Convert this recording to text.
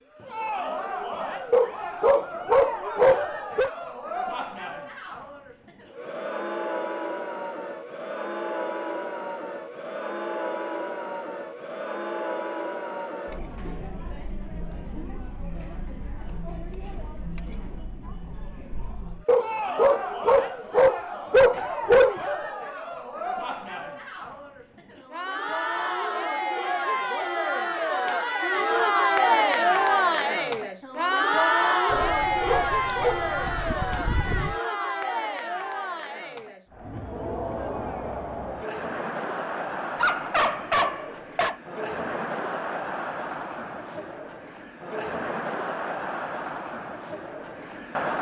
(no speech)